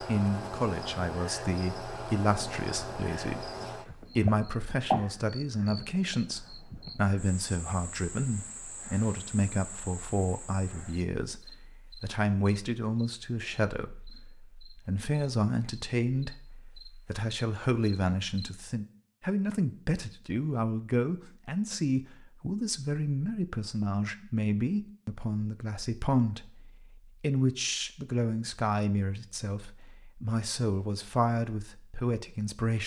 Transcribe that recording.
In college, I was the illustrious lazy. In my professional studies and avocations, I have been so hard-driven, in order to make up for 4 idle years, that time wasted almost to a shadow, and fears are entertained that I shall wholly vanish into thin. Having nothing better to do, I will go and see who this very merry personage may be upon the glassy pond, in which the glowing sky mirrored itself. My soul was fired with poetic inspiration.